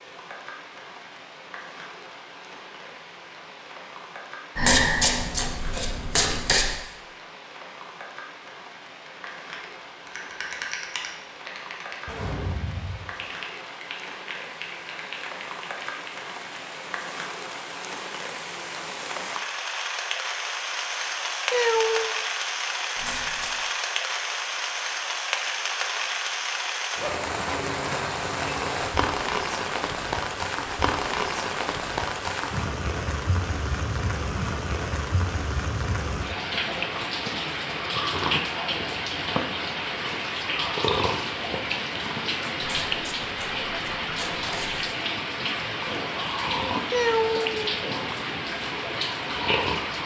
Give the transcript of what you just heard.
(no speech)